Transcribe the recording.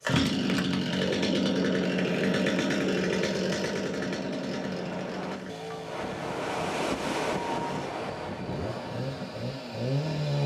(no speech)